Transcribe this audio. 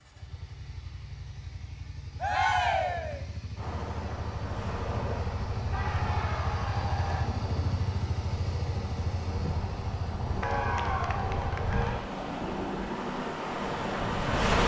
(no speech)